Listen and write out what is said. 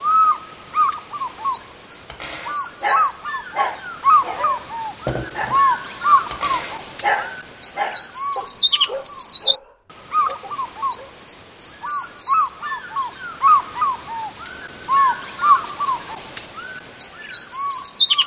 (no speech)